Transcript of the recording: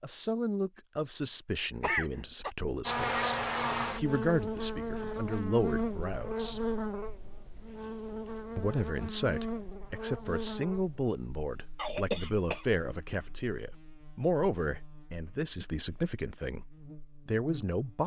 A sullen look of suspicion came into Spatola's face. He regarded the speaker from under lowered brows. Whatever in sight, except for a single bulletin board, like the bill of fare of a cafeteria. Moreover, and this is the significant thing, there was no